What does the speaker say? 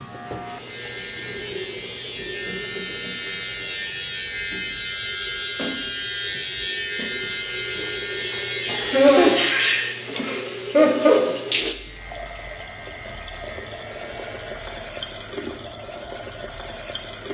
(no speech)